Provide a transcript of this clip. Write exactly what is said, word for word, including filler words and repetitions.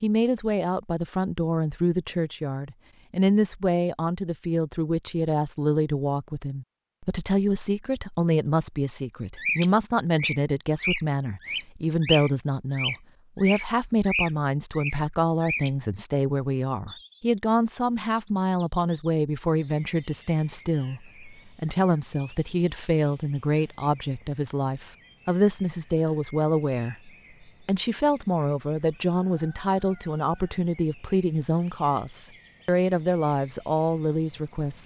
He made his way out by the front door and through the churchyard, and in this way on to the field through which he had asked Lily to walk with him. "But to tell you a secret, only it must be a secret. You must not mention it at Guestwick Manor. Even Bell does not know. We have half made up our minds to unpack all our things and stay where we are." He had gone some half mile upon his way before he ventured to stand still and tell himself that he had failed in the great object of his life. Of this Missus Dale was well aware, and she felt, moreover, that John was entitled to an opportunity of pleading his own cause. In the period of their lives all Lily's requests